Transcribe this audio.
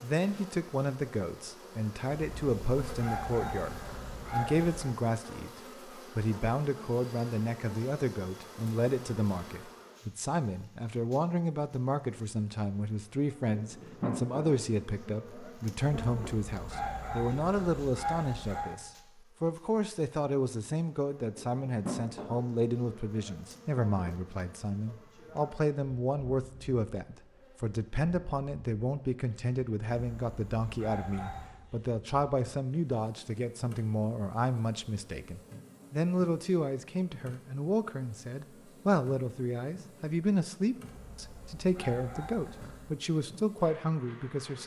Then he took one of the goats and tied it to a post in the courtyard and gave it some grass to eat. But he bound a cord round the neck of the other goat and led it to the market. But Simon, after wandering about the market for some time with his 3 friends and some others he had picked up, returned home to his house. They were not a little astonished at this, for of course they thought it was the same goat that Simon had sent home laden with provisions. "Never mind," replied Simon. "I'll pay them 1 worth 2 of that, for depend upon it they won't be contented with having got the donkey out of me, but they'll try by some new dodge to get something more, or I'm much mistaken." Then little 2 Eyes came to her and woke her and said, "Well, little 3 Eyes, have you been asleep?" to take care of the goat. But she was still quite hungry because her